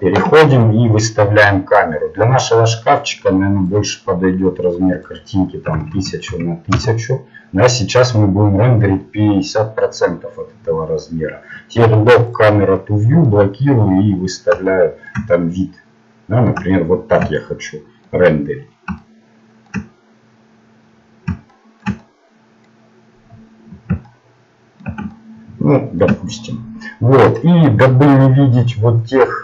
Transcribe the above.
Переходим и выставляем камеру. Для нашего шкафчика, наверное, больше подойдет размер картинки там 1000 на 1000. Да, сейчас мы будем рендерить 50% от этого размера. Теперь Lock Camera to View блокирую и выставляю там вид. Да, например, вот так я хочу рендерить. Ну, допустим. Вот. И дабы не видеть вот тех